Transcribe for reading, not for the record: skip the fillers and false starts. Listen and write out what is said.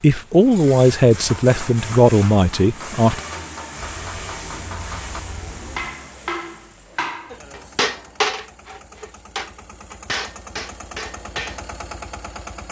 If all the wise heads have left them to God Almighty after